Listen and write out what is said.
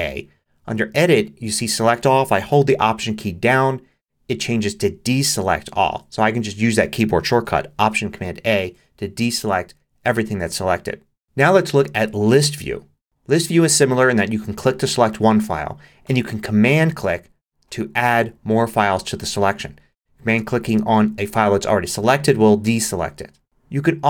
A. Under Edit you see Select All. If I hold the Option key down it changes to Deselect All. So I can just use that keyboard shortcut Option Command A to deselect everything that's selected. Now let's look at List View. List View is similar in that you can click to select one file and you can Command click to add more files to the selection. Command clicking on a file that's already selected will deselect it. You can